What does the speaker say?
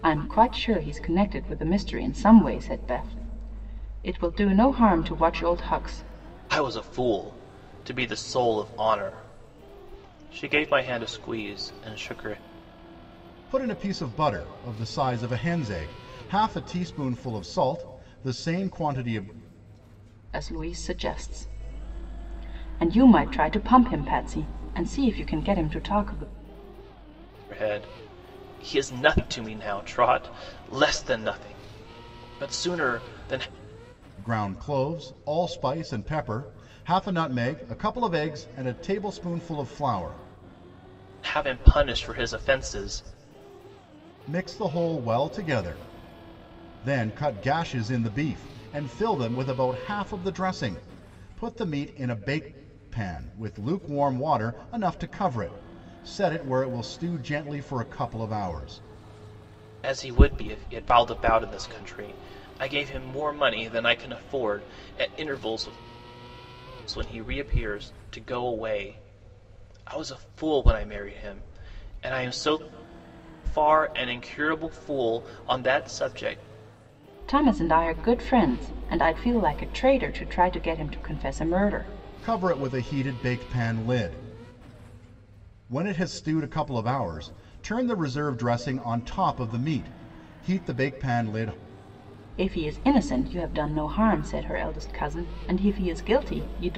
"I'm quite sure he's connected with the mystery in some way," said Beth. "It will do no harm to watch Old Hucks." I was a fool to be the soul of honor. She gave my hand a squeeze and shook her. Put in a piece of butter of the size of a hen's egg, half a teaspoonful of salt, the same quantity of... as Louise suggests. "And you might try to pump him, Patsy, and see if you can get him to talk of the... Her head. "He is nothing to me now, Trot. Less than nothing. But sooner than..." Ground cloves, allspice and pepper, half a nutmeg, a couple of eggs, and a tablespoonful of flour. "Have him punished for his offenses." Mix the whole well together. Then cut gashes in the beef and fill them with about half of the dressing. Put the meat in a bake pan with lukewarm water enough to cover it. Set it where it will stew gently for a couple of hours. As he would be if he had prowled about in this country. I gave him more money than I can afford at intervals so when he reappears to go away. I was a fool when I married him, and I am so far an incurable fool on that subject. "Thomas and I are good friends, and I'd feel like a traitor to try to get him to confess a murder." Cover it with a heated bake pan lid. When it has stewed a couple of hours, turn the reserve dressing on top of the meat. Heat the bake pan lid. "If he is innocent, you have done no harm," said her eldest cousin, "and if he is guilty, you